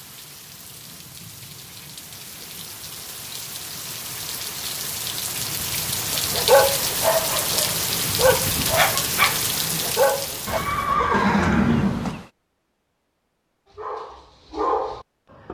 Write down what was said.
(no speech)